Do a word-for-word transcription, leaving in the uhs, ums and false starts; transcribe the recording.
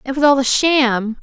And with all the sham,